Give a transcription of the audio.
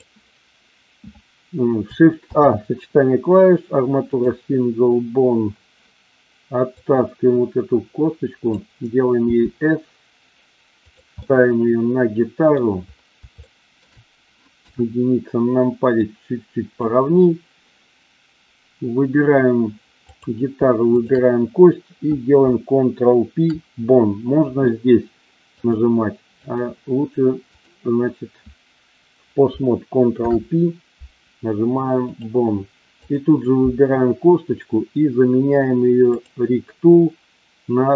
Shift-A, сочетание клавиш, арматура Single Bone. Оттаскиваем вот эту косточку, делаем ей S, ставим ее на гитару. Единица нам падает чуть-чуть поровней. Выбираем гитару, выбираем кость и делаем Ctrl-P, Bone. Можно здесь нажимать, а лучше, значит, постмод Ctrl-P, нажимаем Bone. И тут же выбираем косточку и заменяем ее Rig Tool на